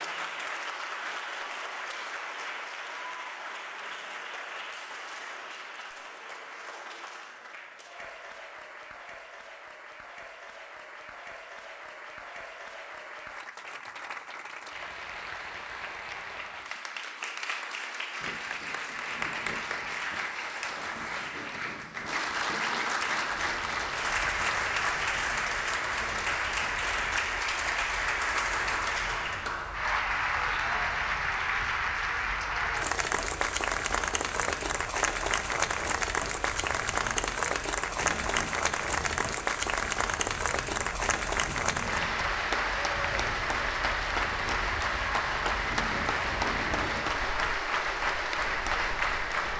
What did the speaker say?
(no speech)